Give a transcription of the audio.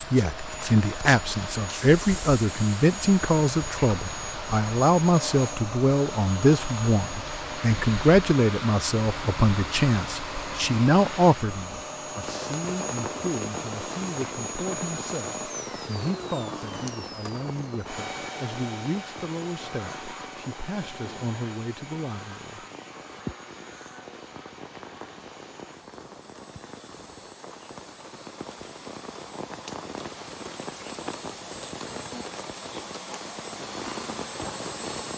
Yet, in the absence of every other convincing cause of trouble, I allowed myself to dwell on this one, and congratulated myself upon the chance she now offered me of seeing and hearing how he would comport himself when he thought that he was alone with her. As we reached the lower step, she passed us on her way to the library.